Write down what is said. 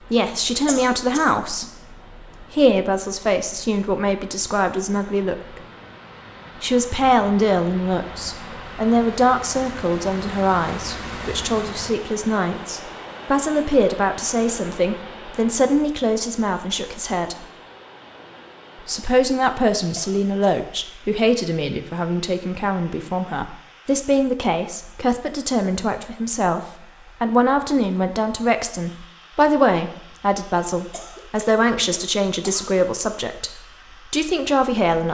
Yes, she turned me out of the house." Here Basil's face assumed what may be described as an ugly look. She was pale and ill in looks, and there were dark circles under her eyes, which told of sleepless nights. Basil appeared about to say something, then suddenly closed his mouth and shook his head. "Supposing that person was Selina Loach, who hated Amelia for having taken Caranby from her?" This being the case, Cuthbert determined to act for himself, and one afternoon went down to Rexton. "By the way," added Basil, as though anxious to change a disagreeable subject, "do you think Jarvey Hale and